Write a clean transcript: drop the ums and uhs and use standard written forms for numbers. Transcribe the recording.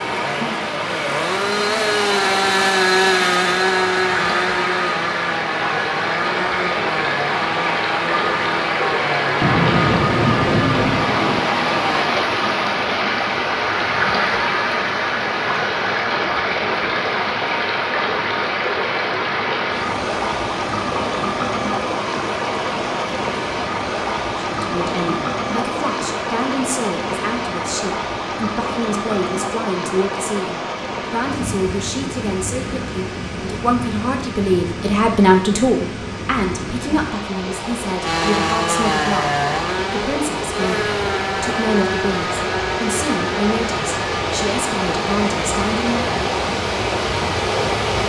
Was sheets again so quickly that one could hardly believe it had been out at all, and, picking up Buckingham's, he said, with a half-smothered laugh, "The princess, took note of the birds, and soon, I noticed, she espied Abrante standing there."